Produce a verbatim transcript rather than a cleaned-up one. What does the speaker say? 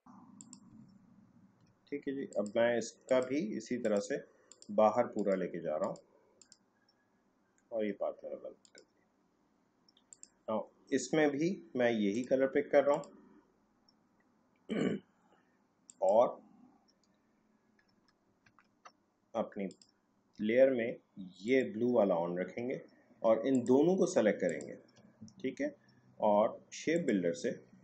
ठीक है जी। अब मैं इसका भी इसी तरह से बाहर पूरा लेके जा रहा हूँ और ये पार्ट मेरा बंद कर दिया। अब इसमें भी मैं यही कलर पिक कर रहा हूँ और अपनी लेयर में ये ब्लू वाला ऑन रखेंगे और इन दोनों को सेलेक्ट करेंगे, ठीक है। और शेप बिल्डर से